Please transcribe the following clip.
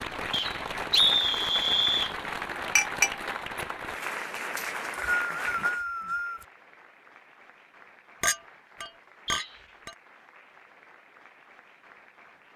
(no speech)